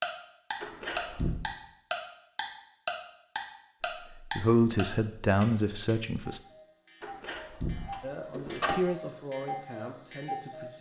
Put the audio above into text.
He holds his head down as if searching for... On the appearance of Roaring Camp tended to